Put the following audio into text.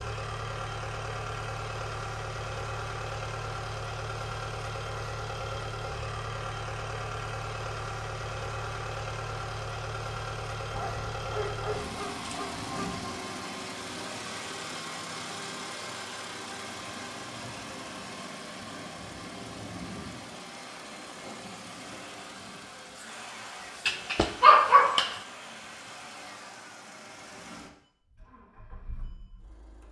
(no speech)